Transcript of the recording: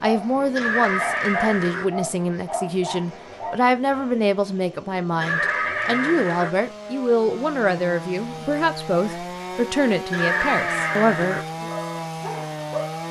I have more than once intended witnessing an execution, but I have never been able to make up my mind. And you, Albert, you will, one or other of you, perhaps both, return it to me at Paris. However,